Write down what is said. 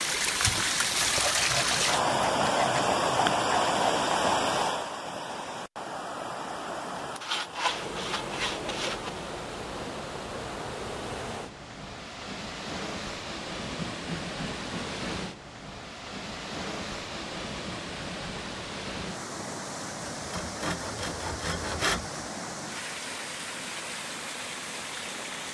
(no speech)